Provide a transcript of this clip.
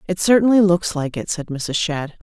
"It certainly looks like it," said Mrs. Shadd.